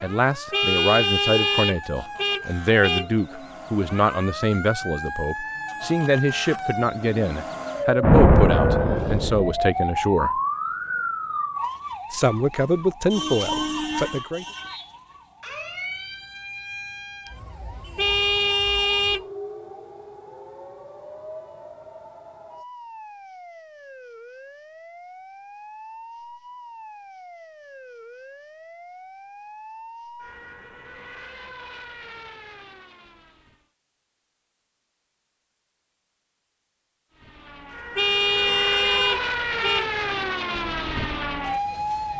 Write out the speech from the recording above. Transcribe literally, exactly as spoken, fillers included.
At last they arrived in sight of Corneto, and there the Duke, who was not on the same vessel as the Pope, seeing that his ship could not get in, had a boat put out, and so was taken ashore. Some were covered with tinfoil, but the great...